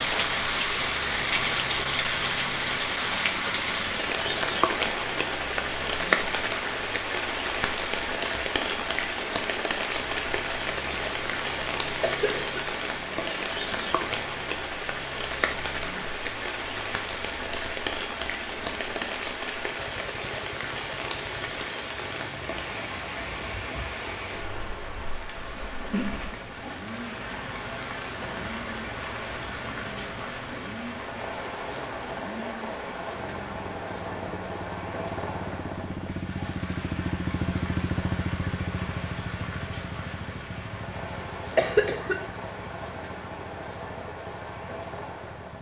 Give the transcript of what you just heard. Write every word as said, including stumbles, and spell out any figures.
(no speech)